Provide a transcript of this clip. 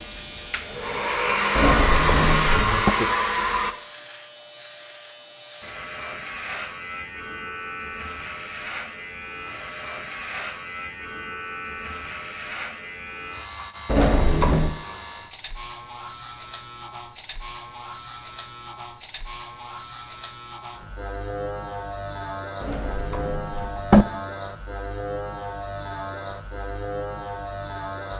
(no speech)